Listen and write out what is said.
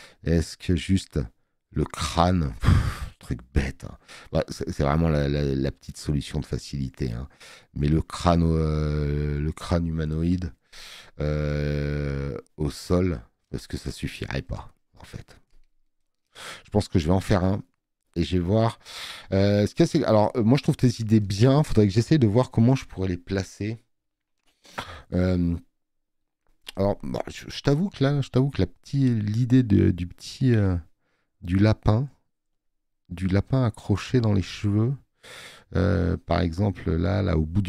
Est-ce que juste le crâne, truc bête, hein. Bah, c'est vraiment la petite solution de facilité, hein. Mais le crâne humanoïde au sol, parce que ça suffirait pas, en fait. Je pense que je vais en faire un. Et je vais voir. Alors, moi, je trouve tes idées bien. Il faudrait que j'essaye de voir comment je pourrais les placer. Alors, bon, je t'avoue que l'idée du lapin accroché dans les cheveux, par exemple, là, au bout